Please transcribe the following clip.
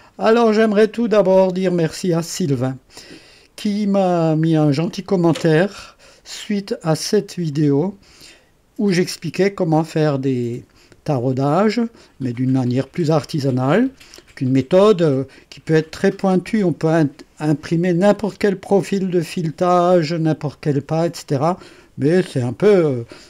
Alors j'aimerais tout d'abord dire merci à Sylvain qui m'a mis un gentil commentaire suite à cette vidéo où j'expliquais comment faire des taraudages, mais d'une manière plus artisanale, qu'une méthode qui peut être très pointue. On peut imprimer n'importe quel profil de filetage, n'importe quel pas, etc. Mais c'est un peu